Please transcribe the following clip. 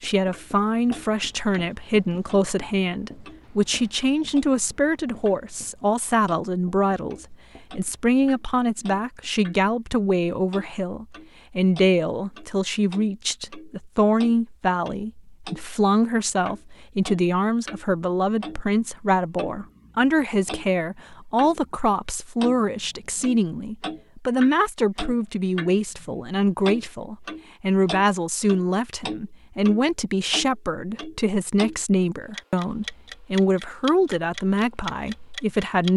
She had a fine, fresh turnip hidden close at hand, which she changed into a spirited horse, all saddled and bridled, and springing upon its back, she galloped away over hill and dale till she reached the thorny valley, and flung herself into the arms of her beloved Prince Ratibor. Under his care, all the crops flourished exceedingly, but the master proved to be wasteful and ungrateful, and Rubezahl soon left him and went to be shepherd to his next neighbor, and would have hurled it at the magpie if it had